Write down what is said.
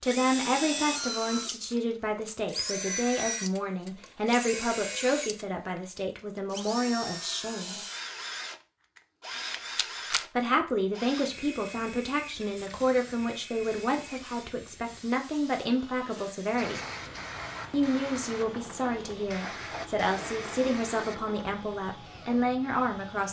To them, every festival instituted by the state was a day of mourning, and every public trophy set up by the state was a memorial of shame. But happily, the vanquished people found protection in the quarter from which they would once have had to expect nothing but implacable severity. "You news you will be sorry to hear," said Elsie, seating herself upon the ample lap and laying her arm across